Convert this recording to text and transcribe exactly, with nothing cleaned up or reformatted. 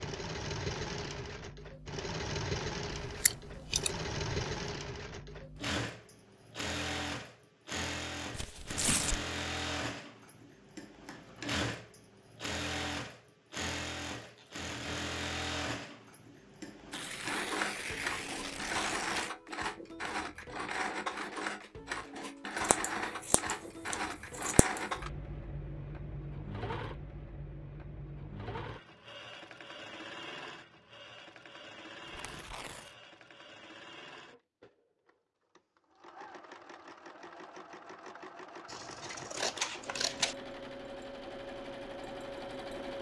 (no speech)